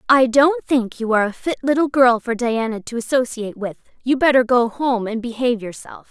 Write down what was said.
I don't think you are a fit little girl for Diana to associate with. You better go home and behave yourself.